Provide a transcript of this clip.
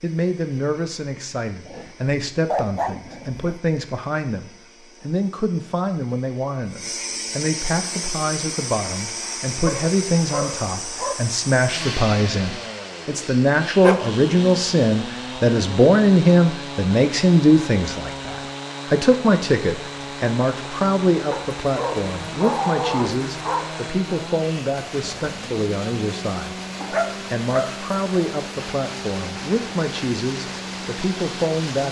It made them nervous and excited, and they stepped on things and put things behind them, and then couldn't find them when they wanted them. And they packed the pies at the bottom and put heavy things on top and smashed the pies in. It's the natural, original sin that is born in him that makes him do things like that. I took my ticket and marched proudly up the platform with my cheeses, the people falling back respectfully on either side. And marched proudly up the platform with my cheeses, the people falling back